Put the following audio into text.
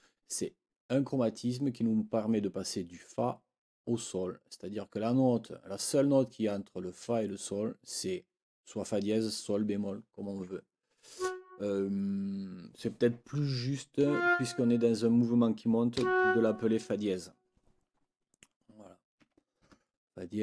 C'est un chromatisme qui nous permet de passer du Fa au Sol. C'est-à-dire que la seule note qui est entre le Fa et le Sol, c'est soit Fa dièse, Sol bémol, comme on veut. C'est peut-être plus juste, puisqu'on est dans un mouvement qui monte, de l'appeler Fa dièse. Voilà. Fa dièse.